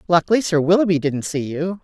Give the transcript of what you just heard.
Luckily, Sir Willoughby didn't see you.